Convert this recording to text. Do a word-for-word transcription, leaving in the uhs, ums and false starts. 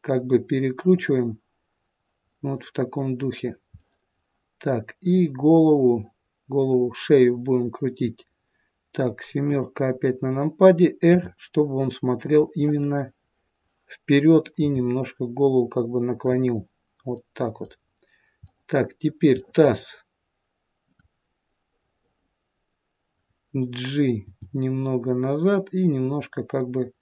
как бы перекручиваем вот в таком духе. Так, и голову, голову, шею будем крутить. Так, семерка опять на нампаде, R, чтобы он смотрел именно вперед и немножко голову как бы наклонил. Вот так вот. Так, теперь таз. G немного назад и немножко как бы